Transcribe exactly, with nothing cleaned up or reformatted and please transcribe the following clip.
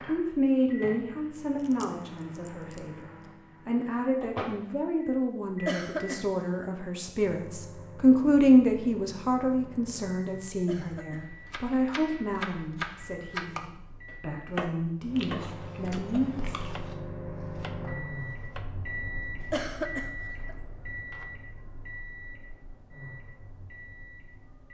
Ruth made many handsome acknowledgments of her favor, and added that he very little wondered at the disorder of her spirits, concluding that he was heartily concerned at seeing her there. "But I hope, madam," said he, "that was indeed many minutes."